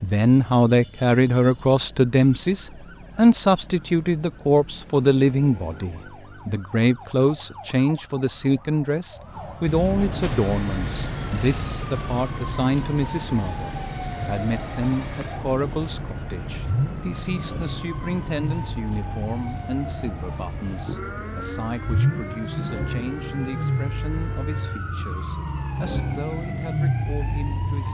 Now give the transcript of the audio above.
Then how they carried her across to Dempsey's and substituted the corpse for the living body, the grave clothes changed for the silken dress with all its adornments, this the part assigned to Mrs. Murdoch, who had met them at Coracle's cottage. He seized the superintendent's uniform and silver buttons, a sight which produces a change in the expression of his features, as though it had recalled him to his